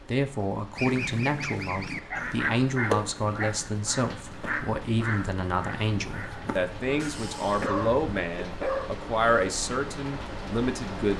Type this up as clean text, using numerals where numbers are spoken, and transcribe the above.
Therefore, according to natural love, the angel loves God less than self, or even than another angel. That things which are below man acquire a certain limited goodness.